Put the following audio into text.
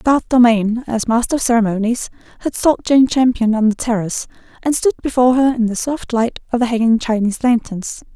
Bath Domain, as master of ceremonies, had sought Jane Champion on the terrace, and stood before her in the soft light of the hanging Chinese lanterns.